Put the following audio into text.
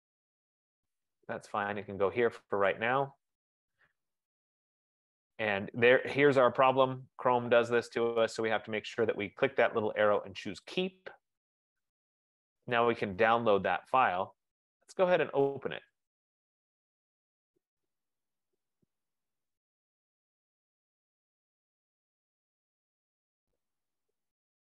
That's fine. It can go here for right now. And here's our problem. Chrome does this to us, so we have to make sure that we click that little arrow and choose keep. Now we can download that file. Let's go ahead and open it.